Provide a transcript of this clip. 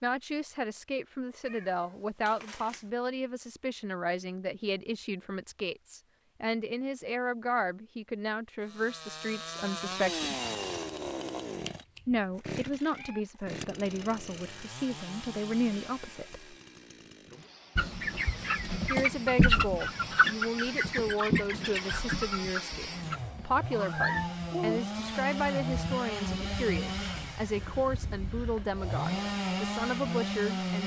Malchus had escaped from the citadel without the possibility of a suspicion arising that he had issued from its gates, and in his Arab garb he could now traverse the streets unsuspected. No, it was not to be supposed that Lady Russell would perceive him till they were nearly opposite. Here is a bag of gold. You will need it to reward those who have assisted in your escape. A popular party, and is described by the historians of the period as a coarse and brutal demagogue, the son of a butcher and